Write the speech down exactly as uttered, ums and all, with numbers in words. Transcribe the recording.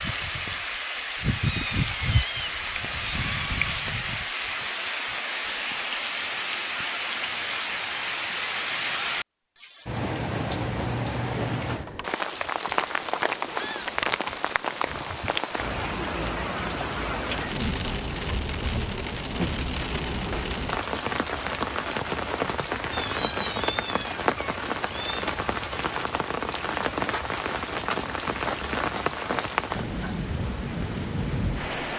(no speech)